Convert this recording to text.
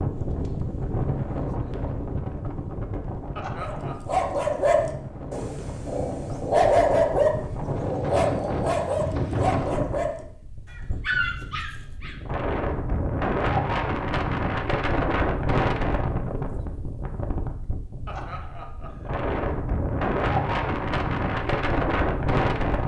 (no speech)